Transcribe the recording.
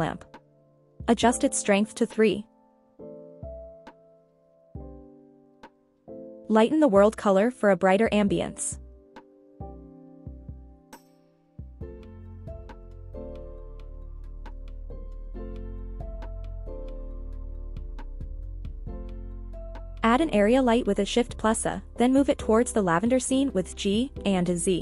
lamp. Adjust its strength to 3. Lighten the world color for a brighter ambience. Add an area light with a Shift+A, then move it towards the lavender scene with G and a Z.